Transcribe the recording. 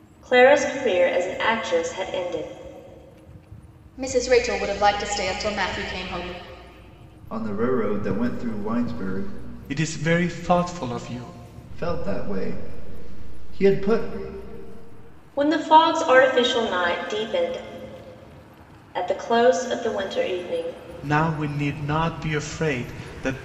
Clara's career as an actress had ended. Mrs. Rachel would have liked to stay until Matthew came home. On the railroad that went through Winesburg. It is very thoughtful of you. Felt that way. He had put... When the fog's artificial night deepened at the close of the winter evening. Now we need not be afraid that